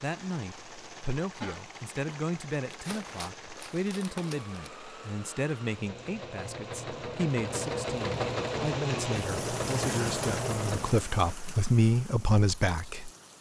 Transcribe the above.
That night, Pinocchio, instead of going to bed at 10 o'clock, waited until midnight, and instead of making 8 baskets, he made 16. 5 minutes later, Messengers stepped on the cliff top with me upon his back.